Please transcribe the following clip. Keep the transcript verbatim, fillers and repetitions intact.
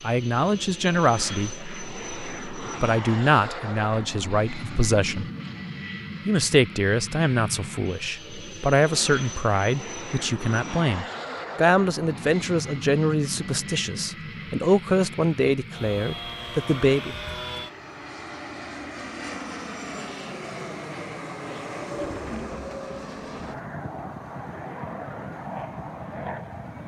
I acknowledge his generosity, but I do not acknowledge his right of possession. You mistake, dearest, I am not so foolish, but I have a certain pride which you cannot blame. Gamblers and adventurers are generally superstitious, and Oakhurst one day declared that the baby...